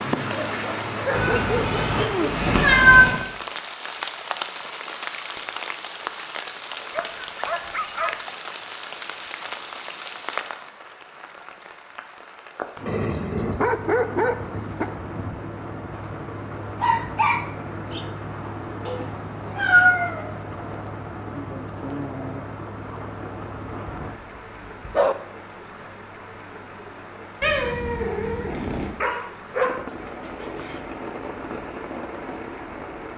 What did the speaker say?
(no speech)